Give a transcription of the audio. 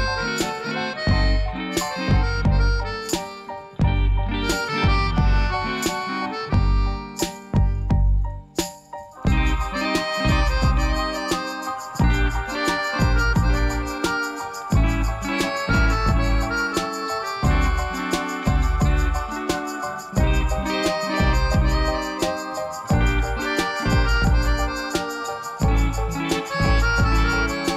(no speech)